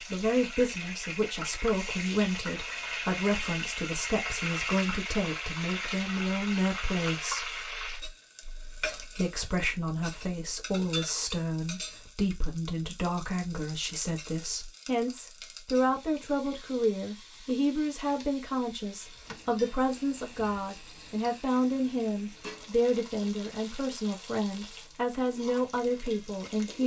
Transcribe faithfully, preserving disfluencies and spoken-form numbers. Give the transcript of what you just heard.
The very business of which I spoke when you entered had reference to the steps he is going to take to make their meal in their place." The expression on her face, always stern, deepened into dark anger as she said this. Hence, throughout their troubled career, the Hebrews have been conscious of the presence of God, and have found in him their defender and personal friend, as has no other people in human